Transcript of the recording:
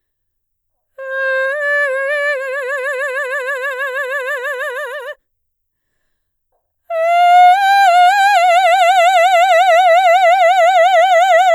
(no speech)